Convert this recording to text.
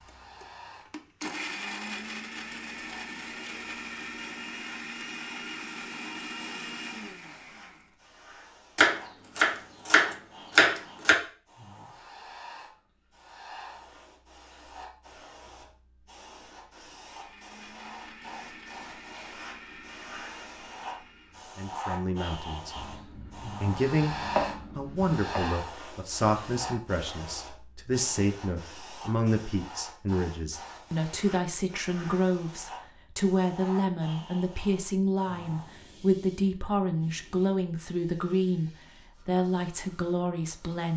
And friendly mountains, and giving a wonderful look of softness and freshness to this safe nook among the peaks and ridges. To thy citron groves, to where the lemon and the piercing lime, with the deep orange glowing through the green, their lighter glories blend.